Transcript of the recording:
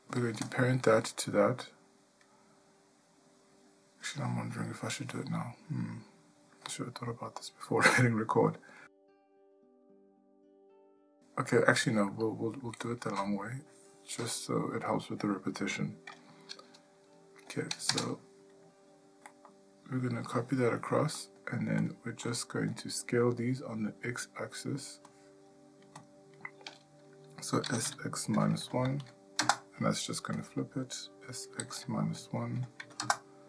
we're going to parent that to that. Actually, I'm wondering if I should do it now. I should have thought about this before hitting record. Okay, actually no, we'll do it the long way, just so it helps with the repetition. Okay, so we're going to copy that across, and then we're just going to scale these on the x-axis. So sx minus 1, and that's just going to flip it, sx minus 1,